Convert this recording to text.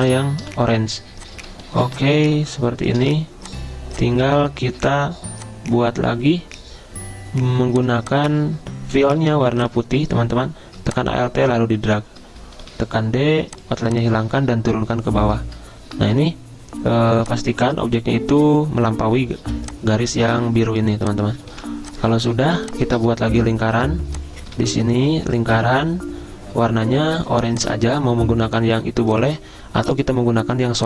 yang orange. Oke, seperti ini. Tinggal kita buat lagi menggunakan fillnya warna putih, teman-teman. Tekan Alt lalu di drag, tekan D, outline-nya hilangkan dan turunkan ke bawah. Nah, ini pastikan objeknya itu melampaui garis yang biru ini, teman-teman. Kalau sudah, kita buat lagi lingkaran. Di sini lingkaran warnanya orange aja, mau menggunakan yang itu boleh, atau kita menggunakan yang